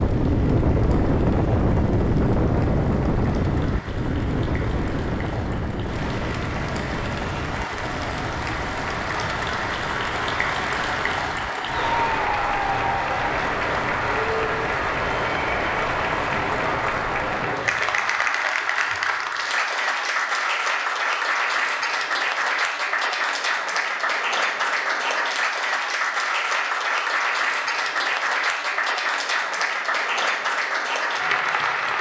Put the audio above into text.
(no speech)